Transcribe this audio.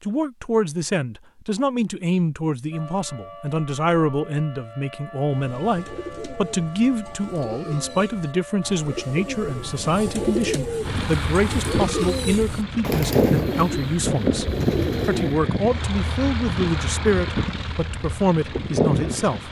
To work towards this end does not mean to aim towards the impossible and undesirable end of making all men alike, but to give to all, in spite of the differences which nature and society condition, the greatest possible inner completeness and outer usefulness. Party work ought to be filled with religious spirit, but to perform it is not itself